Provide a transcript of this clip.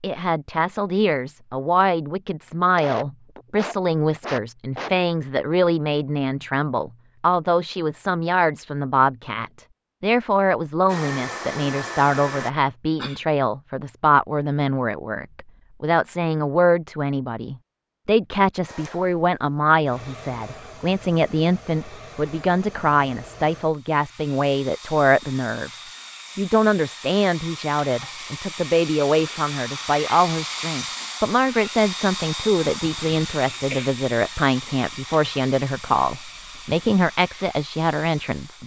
It had tasseled ears, a wide, wicked smile, bristling whiskers, and fangs that really made Nan tremble, although she was some yards from the bobcat. Therefore it was loneliness that made her start over the half-beaten trail for the spot where the men were at work, without saying a word to anybody. "They'd catch us before we went a mile," he said, glancing at the infant, who had begun to cry in a stifled, gasping way that tore at the nerve. "You don't understand," he shouted, and took the baby away from her despite all her strength. But Margaret said something too that deeply interested the visitor at Pine Camp before she ended her call, making her exit as she had her entrance.